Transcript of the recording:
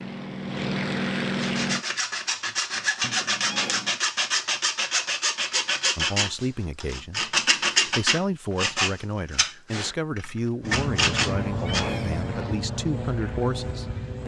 On all sleeping occasions, they sallied forth to reconnoiter and discovered a few warriors driving along a band of at least 200 horses.